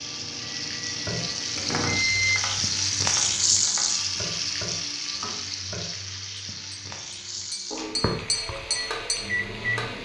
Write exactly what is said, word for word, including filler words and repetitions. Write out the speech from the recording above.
(no speech)